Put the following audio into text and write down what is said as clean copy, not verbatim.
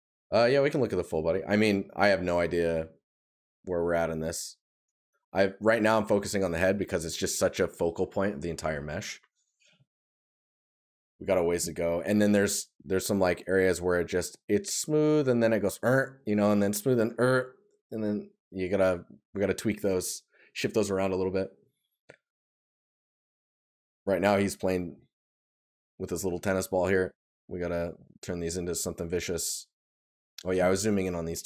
Yeah, we can look at the full body. I mean, I have no idea where we're at in this. Right now I'm focusing on the head because it's just such a focal point of the entire mesh. We got a ways to go. And then there's some like areas where it's smooth and then it goes, you know, and then smooth and then we gotta tweak those, shift those around a little bit. Right now he's playing with his little tennis ball here. We gotta turn these into something vicious. Oh yeah, I was zooming in on these